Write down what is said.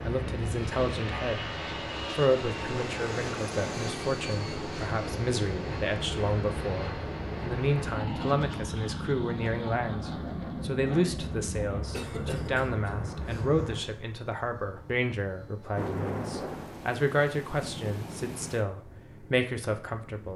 I looked at his intelligent head, furrowed with premature wrinkles that misfortune, perhaps misery, had etched long before. In the meantime, Telemachus and his crew were nearing land, so they loosed the sails, took down the mast, and rowed the ship into the harbor. "Stranger," replied Aeneas, "as regards your question, sit still, make yourself comfortable.